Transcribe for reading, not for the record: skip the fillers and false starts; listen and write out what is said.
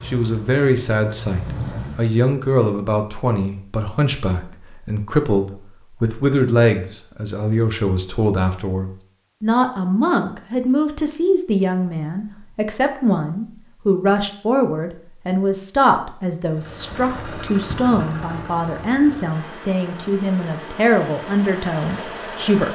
She was a very sad sight, a young girl of about 20, but hunchback and crippled, with withered legs, as Alyosha was told afterward. Not a monk had moved to seize the young man, except one, who rushed forward and was stopped as though struck to stone by Father Anselm's saying to him in a terrible undertone, "Schubert,